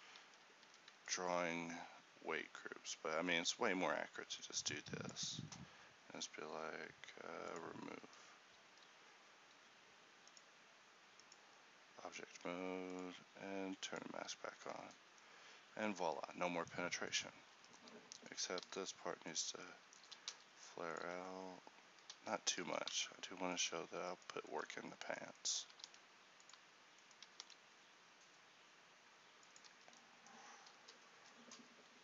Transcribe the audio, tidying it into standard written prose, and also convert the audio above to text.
drawing weight groups, but I mean it's way more accurate to just do this and just be like remove object mode and turn the mask back on, and voila, no more penetration, except this part needs to flare out, not too much. I do want to show the output work in the pants.